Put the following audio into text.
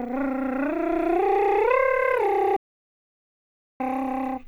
(no speech)